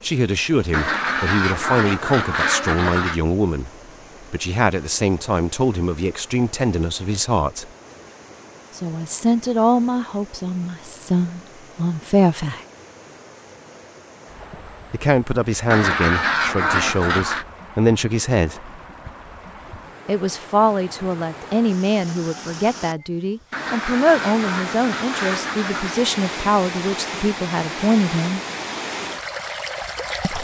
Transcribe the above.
She had assured him that he would have finally conquered that strong-minded young woman, but she had at the same time told him of the extreme tenderness of his heart. So I centered all my hopes on my son, on Fairfax. The Count put up his hands again, shrugged his shoulders, and then shook his head. It was folly to elect any man who would forget that duty and promote only his own interests through the position of power to which the people had appointed him.